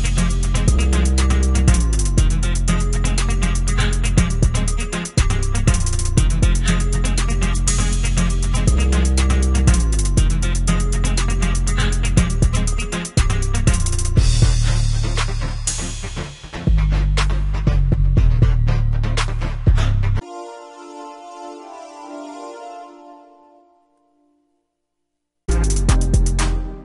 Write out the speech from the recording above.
(no speech)